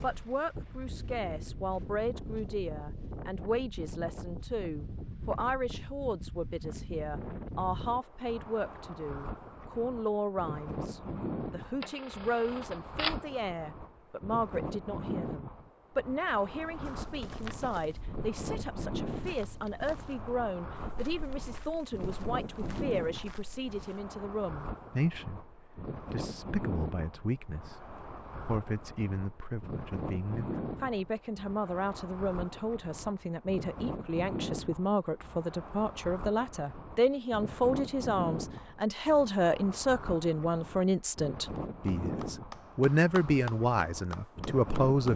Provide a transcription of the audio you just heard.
But work grew scarce while bread grew dear, and wages lessened too, for Irish hordes were bidders here our half-paid work to do. Corn Law rhymes. The hootings rose and filled the air, but Margaret did not hear them. But now, hearing him speak inside, they set up such a fierce, unearthly groan that even Mrs. Thornton was white with fear as she preceded him into the room. Nation, despicable by its weakness, forfeits even the privilege of being neutral. Fanny beckoned her mother out of the room and told her something that made her equally anxious with Margaret for the departure of the latter. Then he unfolded his arms and held her encircled in one for an instant. These would never be unwise enough to oppose a